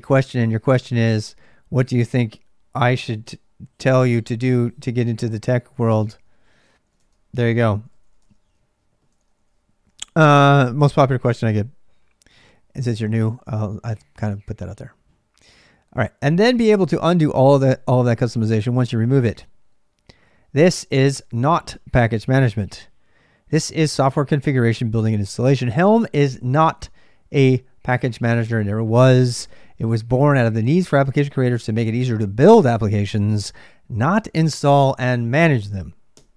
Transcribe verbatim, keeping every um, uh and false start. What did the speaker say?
question, and your question is, what do you think I should t tell you to do to get into the tech world? There you go. Uh, most popular question I get. And since you're new, I'll, I kind of put that out there. All right, and then be able to undo all of that, all of that customization once you remove it. This is not package management. This is software configuration, building, and installation. Helm is not a package manager. It never was. It was born out of the needs for application creators to make it easier to build applications, not install and manage them.